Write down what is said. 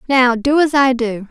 Now do as I do.